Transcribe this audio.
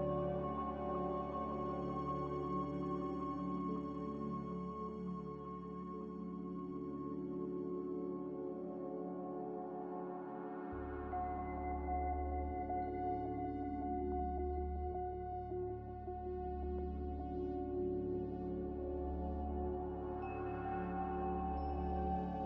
(no speech)